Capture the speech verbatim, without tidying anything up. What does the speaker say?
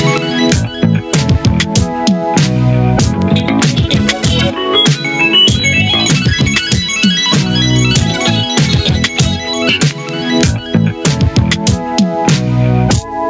(no speech)